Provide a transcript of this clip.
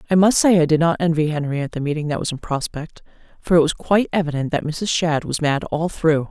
I must say I did not envy Henry at the meeting that was in prospect, for it was quite evident that Mrs. Shadd was mad all through.